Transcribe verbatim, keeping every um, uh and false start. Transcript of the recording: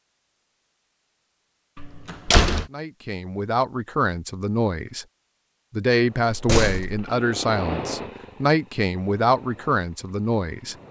Night came without recurrence of the noise. The day passed away in utter silence. Night came without recurrence of the noise.